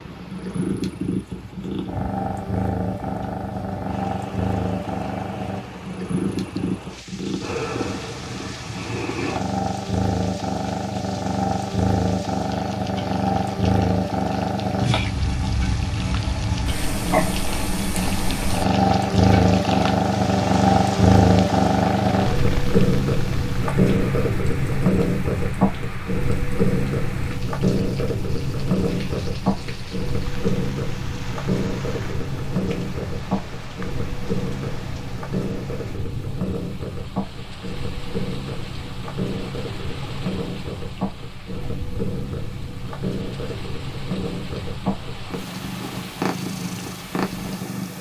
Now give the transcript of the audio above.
(no speech)